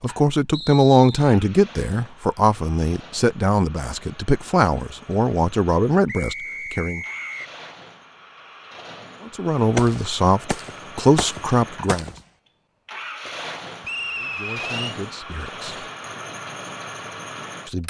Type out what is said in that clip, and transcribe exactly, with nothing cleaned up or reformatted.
Of course, it took them a long time to get there, for often they set down the basket to pick flowers or watch a robin redbreast carrying. Want to run over the soft, close-cropped grass. Joyful and good spirits. Actually